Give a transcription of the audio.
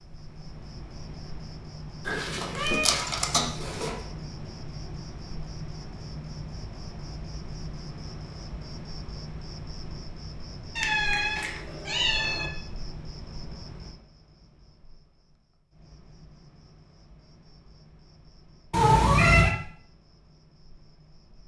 (no speech)